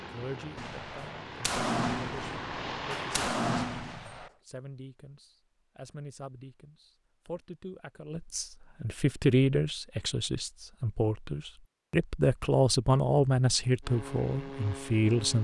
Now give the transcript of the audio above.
clergy at that time. 7 deacons, as many subdeacons, 42 acolytes, and 50 readers, exorcists, and porters. Grip their claws upon all men as heretofore, in fields and